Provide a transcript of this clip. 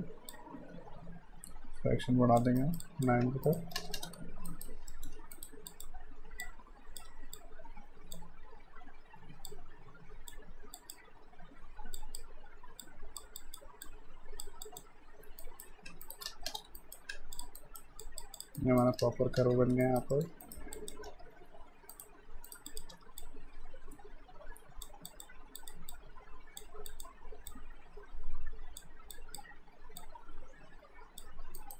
Fraction बढ़ा देंगे 9 तक। ये हमारा प्रॉपर कर्व बन गया यहाँ पर।